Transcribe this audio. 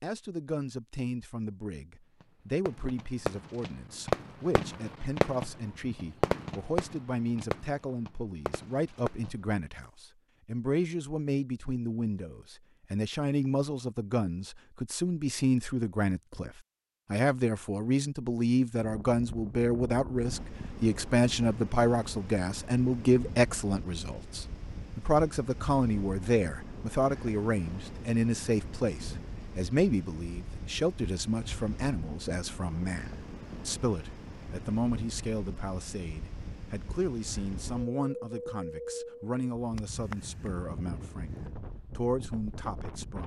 As to the guns obtained from the brig, they were pretty pieces of ordnance, which, at Pencroft's entreaty, were hoisted by means of tackle and pulleys right up into Granite House. Embrasures were made between the windows, and the shining muzzles of the guns could soon be seen through the granite cliff. I have, therefore, reason to believe that our guns will bear without risk the expansion of the pyroxyle gas and will give excellent results. The products of the colony were there, methodically arranged, and in a safe place, as may be believed, sheltered as much from animals as from man. Spilett, at the moment he scaled the palisade, had clearly seen some one of the convicts running along the southern spur of Mount Franklin, towards whom Top had sprung.